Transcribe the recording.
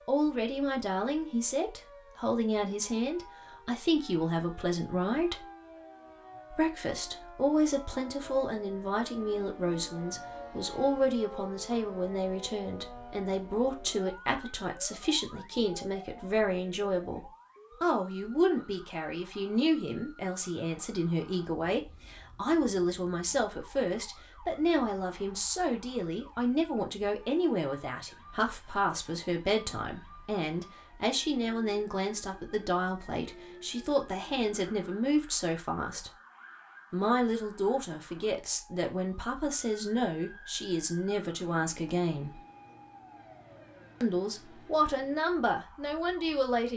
"All ready, my darling," he said, holding out his hand. "I think you will have a pleasant ride." Breakfast, always a plentiful and inviting meal at Roselands, was already upon the table when they returned, and they brought to it appetites sufficiently keen to make it very enjoyable. "Oh, you wouldn't be, Carrie, if you knew him," Elsie answered in her eager way. "I was a little myself at first, but now I love him so dearly I never want to go anywhere without him." 1:30 was her bedtime, and, as she now and then glanced up at the dial plate, she thought the hands had never moved so fast. My little daughter forgets that when Papa says no, she is never to ask again. "What a number! No wonder you were late